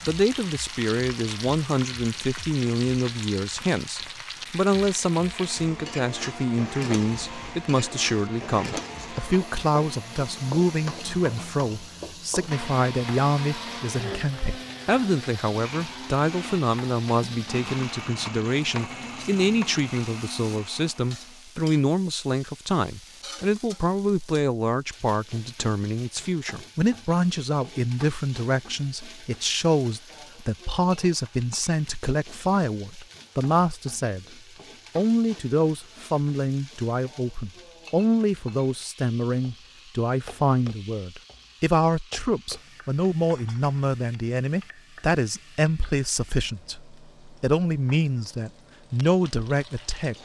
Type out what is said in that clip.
The date of this period is 150 million of years hence, but unless some unforeseen catastrophe intervenes, it must assuredly come. A few clouds of dust moving to and fro signify that the army is encamping. Evidently, however, tidal phenomena must be taken into consideration in any treatment of the solar system through enormous length of time, and it will probably play a large part in determining its future. When it branches out in different directions, it shows that parties have been sent to collect firewood. The master said, "Only to those fumbling do I open, only for those stammering do I find the word." If our troops were no more in number than the enemy, that is amply sufficient. It only means that no direct attack